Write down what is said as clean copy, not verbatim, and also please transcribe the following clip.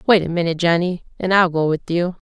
Wait a minute, Johnny, and I'll go with you.